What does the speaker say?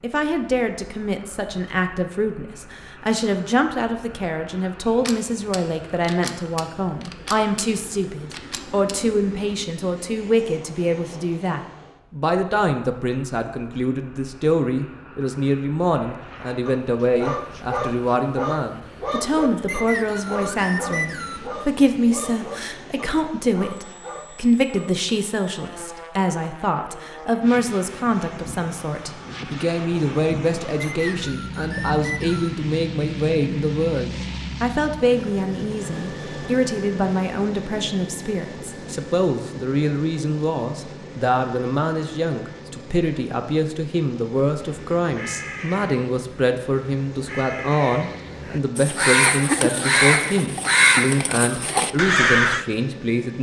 If I had dared to commit such an act of rudeness, I should have jumped out of the carriage and have told Mrs. Roylake that I meant to walk home. I am too stupid, or too impatient, or too wicked to be able to do that. By the time the prince had concluded this story, it was nearly morning, and he went away after rewarding the man. The tone of the poor girl's voice answering, "Forgive me, sir, I can't do it," convicted the she-socialist, as I thought, of merciless conduct of some sort. He gave me the very best education, and I was able to make my way in the world. I felt vaguely uneasy, irritated by my own depression of spirits. Suppose the real reason was that when a man is young, stupidity appears to him the worst of crimes. Nothing was spread for him to squat on, and the best position set before him, slim and reached in a strange place